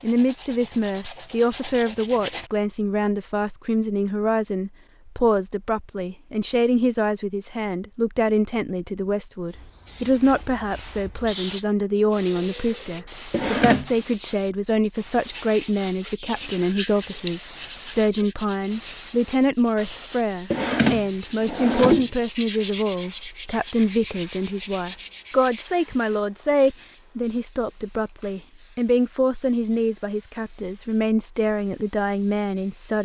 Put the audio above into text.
In the midst of this mirth, the officer of the watch, glancing round the fast crimsoning horizon, paused abruptly, and shading his eyes with his hand, looked out intently to the westward. It was not perhaps so pleasant as under the awning on the poop deck, but that sacred shade was only for such great men as the captain and his officers, Surgeon Pine, Lieutenant Maurice Frere, and, most important personages of all, Captain Vickers and his wife. "God's sake, my lord, say—" Then he stopped abruptly, and being forced on his knees by his captors, remained staring at the dying man in sudden